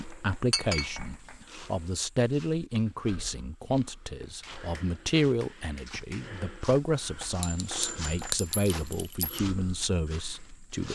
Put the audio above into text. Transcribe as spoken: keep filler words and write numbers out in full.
application of the steadily increasing quantities of material energy the progress of science makes available for human service to